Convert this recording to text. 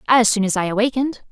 As soon as I awakened,